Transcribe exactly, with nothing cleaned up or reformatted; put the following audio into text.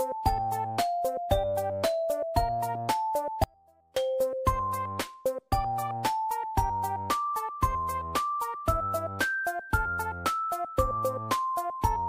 (no speech)